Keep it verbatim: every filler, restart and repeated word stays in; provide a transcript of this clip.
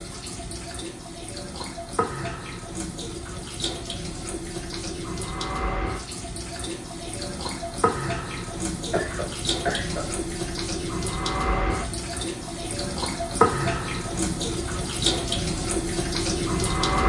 (no speech)